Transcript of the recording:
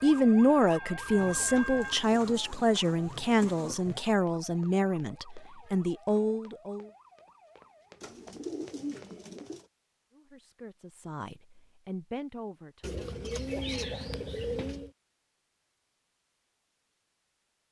Even Nora could feel a simple, childish pleasure in candles and carols and merriment, and the old... Drew her skirts aside and bent over to...